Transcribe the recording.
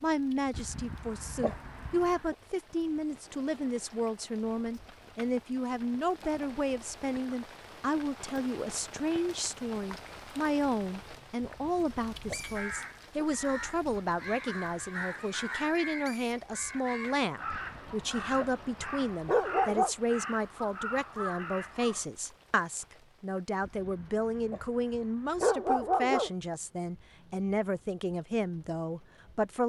My majesty, forsooth. You have but 15 minutes to live in this world, Sir Norman, and if you have no better way of spending them, I will tell you a strange story, my own, and all about this place. There was no trouble about recognizing her, for she carried in her hand a small lamp, which she held up between them, that its rays might fall directly on both faces. Dusk. No doubt they were billing and cooing in most approved fashion just then, and never thinking of him, though. But for